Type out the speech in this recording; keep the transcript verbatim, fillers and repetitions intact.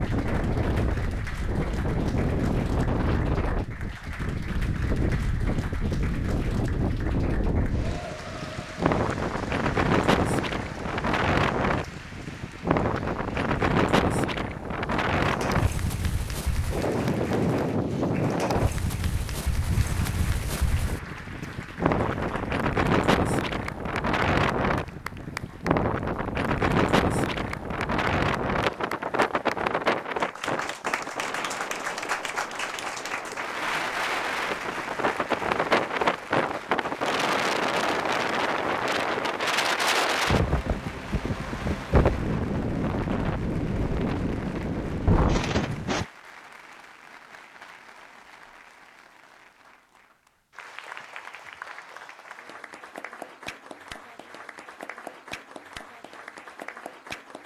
(no speech)